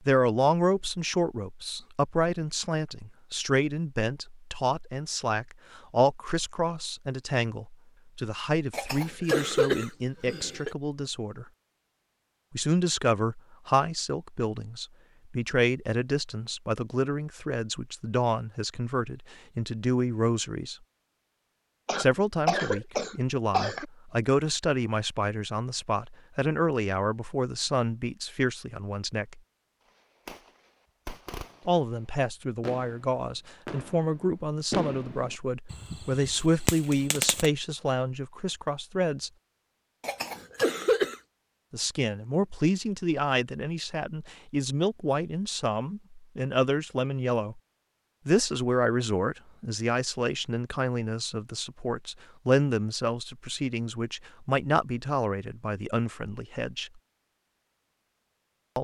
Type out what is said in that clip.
There are long ropes and short ropes, upright and slanting, straight and bent, taut and slack, all crisscross and a tangle, to the height of 3 feet or so in inextricable disorder. We soon discover high silk buildings, betrayed at a distance by the glittering threads which the dawn has converted into dewy rosaries. Several times a week, in July, I go to study my spiders on the spot at an early hour before the sun beats fiercely on one's neck. All of them pass through the wire gauze and form a group on the summit of the brushwood, where they swiftly weave a spacious lounge of crisscross threads. The skin, more pleasing to the eye than any satin, is milk white in some, in others lemon yellow. This is where I resort, as the isolation and kindliness of the supports lend themselves to proceedings which might not be tolerated by the unfriendly hedge.